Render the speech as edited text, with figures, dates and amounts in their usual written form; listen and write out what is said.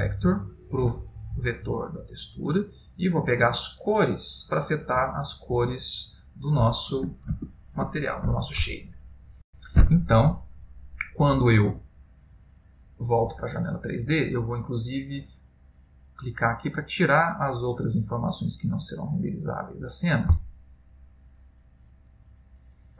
vector para o vetor da textura e vou pegar as cores para afetar as cores do nosso material, do nosso shader. Então, quando eu volto para a janela 3D, eu vou inclusive clicar aqui para tirar as outras informações que não serão renderizáveis da cena.